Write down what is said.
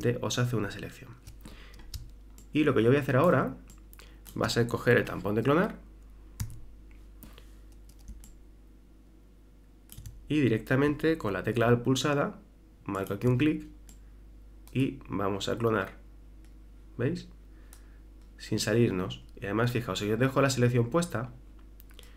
os hace una selección. Y lo que yo voy a hacer ahora va a ser coger el tampón de clonar y directamente con la tecla Alt pulsada marco aquí un clic y vamos a clonar. ¿Veis? Sin salirnos. Y además, fijaos, si yo dejo la selección puesta,